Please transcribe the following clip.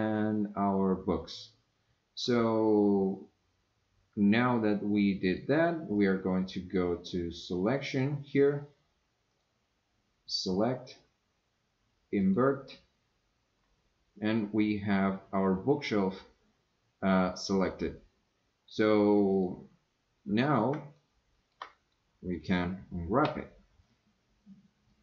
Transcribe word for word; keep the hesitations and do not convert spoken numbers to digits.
and our books. So now that we did that, we are going to go to selection here, select, invert, and we have our bookshelf uh, selected. So now we can unwrap it.